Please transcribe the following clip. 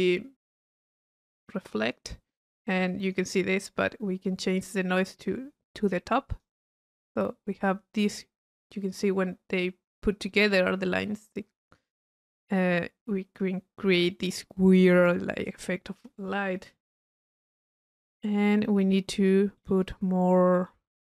reflect, and you can see this, but we can change the noise to the top. So we have these, you can see when they put together the lines, we can create this weird like effect of light. And we need to put more